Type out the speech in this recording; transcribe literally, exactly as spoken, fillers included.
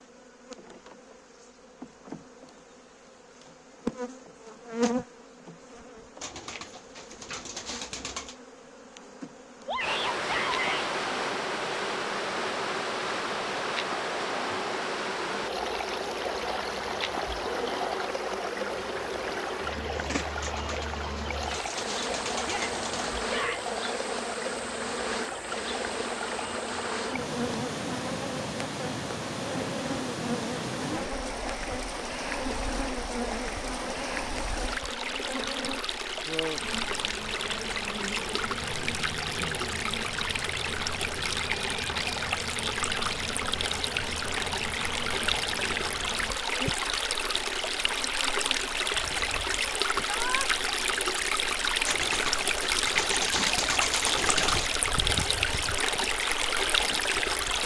(no speech)